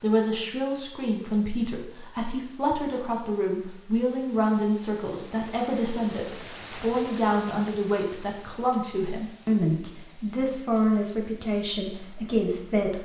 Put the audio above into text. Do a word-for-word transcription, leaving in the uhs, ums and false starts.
There was a shrill scream from Peter as he fluttered across the room, wheeling round in circles that ever descended, borne down under the weight that clung to him. This foreigner's reputation against that